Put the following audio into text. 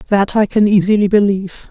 that I can easily believe.